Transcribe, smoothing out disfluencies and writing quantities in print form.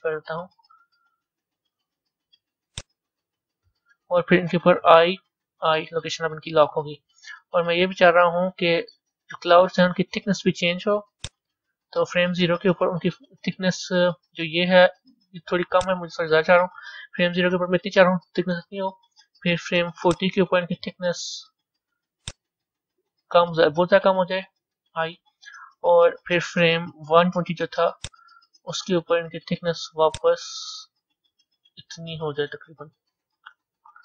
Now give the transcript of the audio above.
करता हूँ और फिर इनके ऊपर आई लोकेशन अब इनकी लॉक होगी। और मैं ये भी चाह रहा हूँ कि जो क्लाउड्स हैं उनकी थिकनेस भी चेंज हो, तो फ्रेम 0 के ऊपर उनकी थिकनेस जो ये है थोड़ी कम है, मुझे थोड़ी ज़्यादा चाह रहा हूँ। फ्रेम 0 के ऊपर मैं इतनी चाह रहा हूँ थिकनेस इतनी हो, फिर फ्रेम 40 के ऊपर इनकी थिकनेस बहुत ज़्यादा कम हो जाए आई, और फिर फ्रेम 120 जो था उसके ऊपर इनकी थिकनेस वापस इतनी हो जाए तकरीबन।